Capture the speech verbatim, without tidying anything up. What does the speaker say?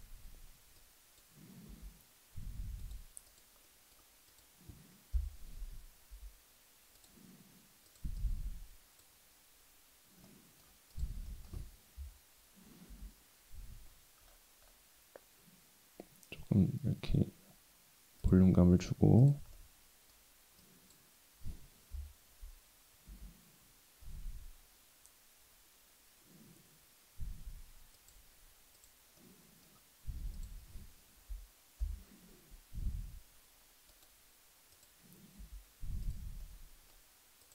조금 이렇게 볼륨감을 주고